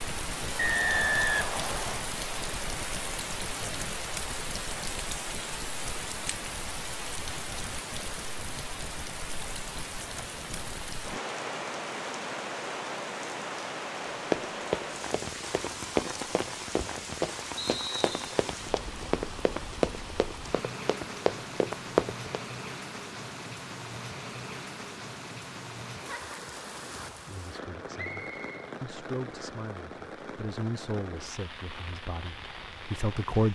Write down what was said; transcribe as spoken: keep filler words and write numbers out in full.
Strove to smile, but his own soul was sick within his body. He felt a cord